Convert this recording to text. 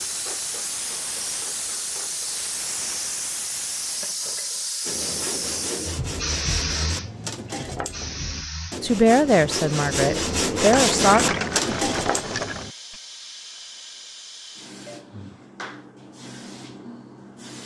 "To bear there," said Margaret. "There are socks."